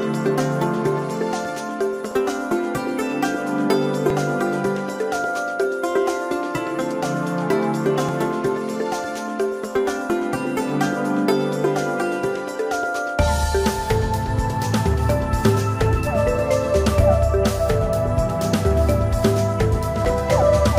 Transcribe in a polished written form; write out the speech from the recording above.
(no speech)